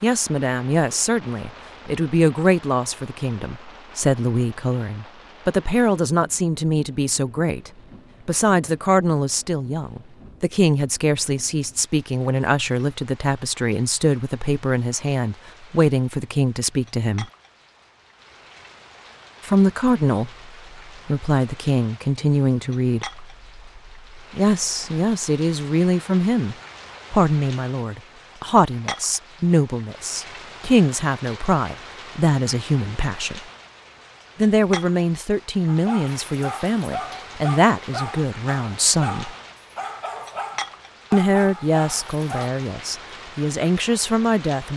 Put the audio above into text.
"Yes, madame, yes, certainly. It would be a great loss for the kingdom," said Louis, coloring. "But the peril does not seem to me to be so great. Besides, the cardinal is still young." The king had scarcely ceased speaking when an usher lifted the tapestry and stood with a paper in his hand, waiting for the king to speak to him. "From the cardinal," replied the king, continuing to read. Yes, it is really from him. Pardon me, my lord. Haughtiness, nobleness. Kings have no pride. That is a human passion. Then there would remain 13 millions for your family, and that is a good round sum. Herod, yes. Colbert, yes. He is anxious for my death